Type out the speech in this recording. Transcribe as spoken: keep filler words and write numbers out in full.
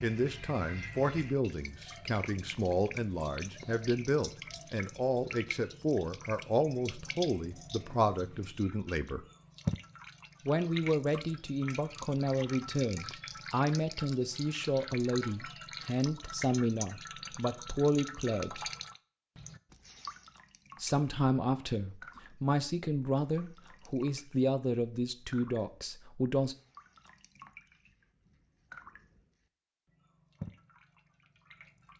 In this time, forty buildings, counting small and large, have been built, and all except four are almost wholly the product of student labor. When we were ready to embark on our return, I met on the seashore a lady, handsome enough, but poorly clad. Some time after, my second brother, who is the other of these two dogs, would also